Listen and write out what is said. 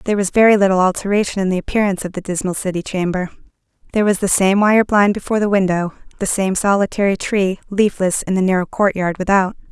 There was very little alteration in the appearance of the dismal city chamber. There was the same wire blind before the window, the same solitary tree, leafless, in the narrow courtyard without.